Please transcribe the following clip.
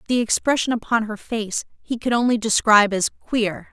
The expression upon her face he could only describe as queer.